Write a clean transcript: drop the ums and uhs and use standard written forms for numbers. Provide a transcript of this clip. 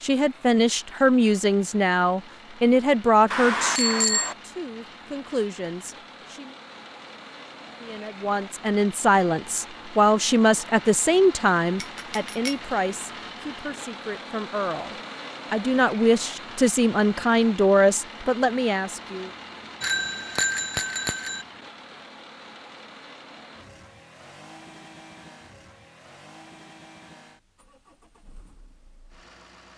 She had finished her musings now, and it had brought her to two conclusions. She must be in at once and in silence, while she must at the same time, at any price, keep her secret from Earl. I do not wish to seem unkind, Doris, but let me ask you.